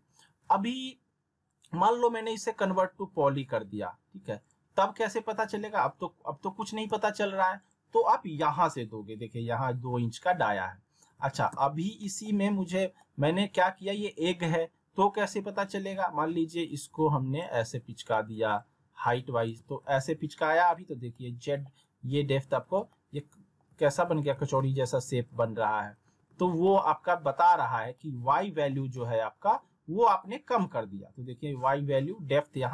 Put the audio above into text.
अभी मान लो मैंने इसे कन्वर्ट टू पॉली कर दिया, ठीक है, तब कैसे पता चलेगा? अब तो कुछ नहीं पता चल रहा है, तो आप यहां से दोगे। देखिए यहाँ 2 इंच का डाया है। अच्छा, अभी इसी में मैंने क्या किया, ये एग है, तो कैसे पता चलेगा? मान लीजिए इसको हमने ऐसे पिचका दिया हाइट वाइज, तो ऐसे पिचकाया अभी, तो देखिए जेड ये डेप्थ आपको ये कैसा बन गया, कचौड़ी जैसा शेप बन रहा है। तो वो आपका बता रहा है कि वाई वैल्यू जो है आपका वो आपने कम कर दिया। तो देखिए वाई वैल्यू डेप्थ यहाँ